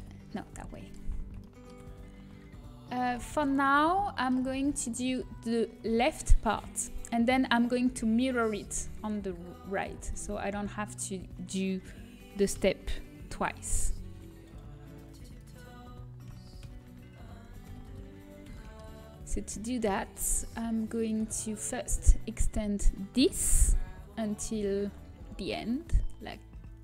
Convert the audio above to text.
No, that way. For now, I'm going to do the left part, and then I'm going to mirror it on the right, so I don't have to do the step twice. So to do that, I'm going to first extend this until the end, like